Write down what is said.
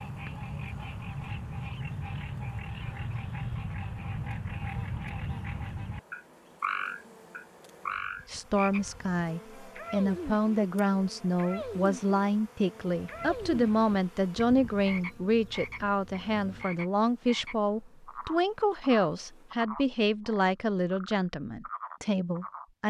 Storm sky, and upon the ground snow was lying thickly. Up to the moment that Johnny Green reached out a hand for the long fishpole, Twinkleheels had behaved like a little gentleman. Table,